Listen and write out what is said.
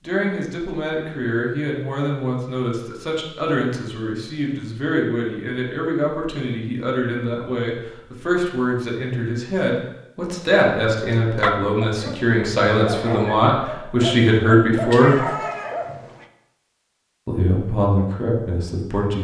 During his diplomatic career, he had more than once noticed that such utterances were received as very witty, and at every opportunity he uttered in that way the first words that entered his head. "What's that?" asked Anna Pavlovna, securing silence for the mot, which she had heard before. Upon the correctness of Portuguese